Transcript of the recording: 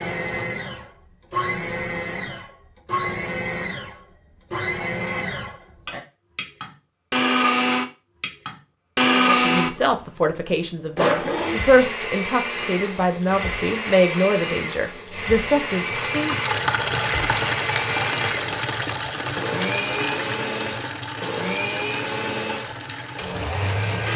Himself the fortifications of death. The first, intoxicated by the novelty, may ignore the danger. The second seems...